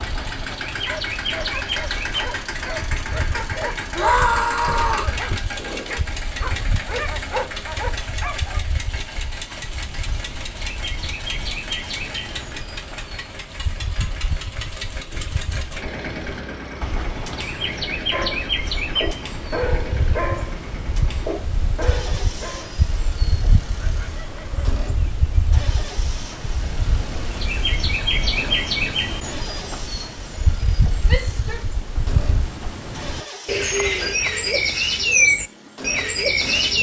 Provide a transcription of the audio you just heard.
(no speech)